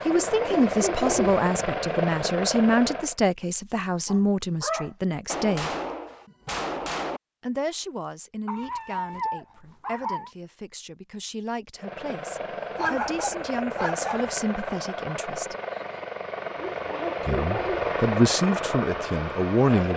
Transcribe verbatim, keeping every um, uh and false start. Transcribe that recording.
He was thinking of this possible aspect of the matter as he mounted the staircase of the house in Mortimer Street the next day. And there she was, in a neat gown and apron, evidently a fixture because she liked her place, her decent young face full of sympathetic interest. Had received from Etienne a warning